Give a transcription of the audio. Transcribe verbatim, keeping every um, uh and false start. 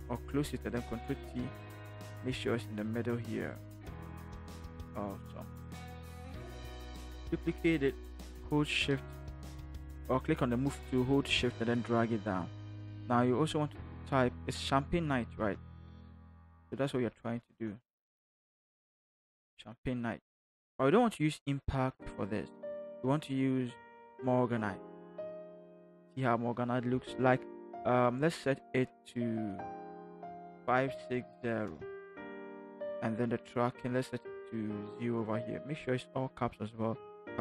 or close it and then Control T, make sure it's in the middle here. Awesome. Duplicate it, hold Shift, or click on the Move tool, hold Shift and then drag it down. Now you also want to type, it's Champagne Night, right? So that's what you're trying to do. Champagne Night. But we don't want to use Impact for this. We want to use Morganite. See how Morganite looks like. Um, let's set it to five six zero. And then the tracking, let's set it to zero over here. Make sure it's all caps as well.